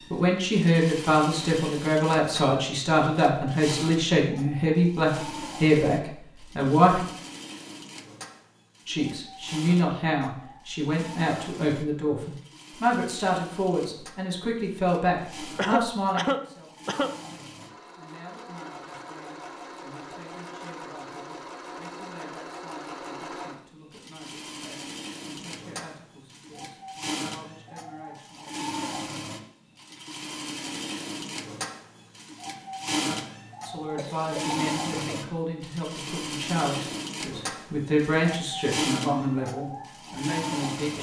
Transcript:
But when she heard her father step on the gravel outside, she started up and hastily shaking her heavy black hair back and white cheeks, she knew not how, she went out to open the door for them. Margaret started forwards and as quickly fell back, half smiling at herself. Were advised the men who had been called in to help the cook and Charles with their branches stretching along the level and making a deep